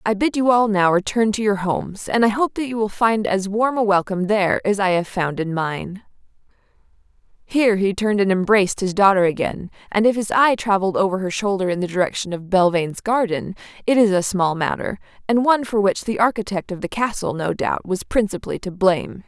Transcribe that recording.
I bid you all now return to your homes, and I hope that you will find as warm a welcome there as I have found in mine." Here he turned and embraced his daughter again, and if his eye travelled over her shoulder in the direction of Belvane's garden, it is a small matter, and one for which the architect of the castle, no doubt, was principally to blame.